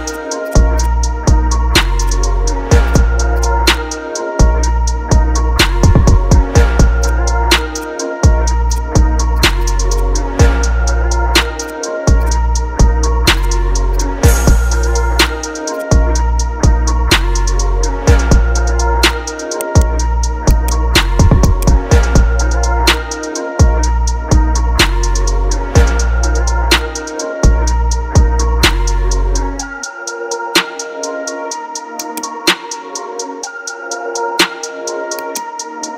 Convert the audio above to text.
(no speech)